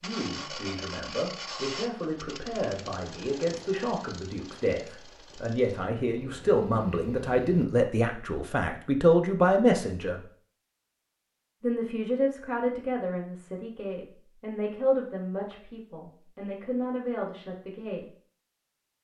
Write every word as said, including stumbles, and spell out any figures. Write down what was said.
You, please remember, were carefully prepared by me against the shock of the Duke's death, and yet I hear you still mumbling that I didn't let the actual fact be told you by a messenger." Then the fugitives crowded together in the city gate, and they killed of them much people, and they could not avail to shut the gate.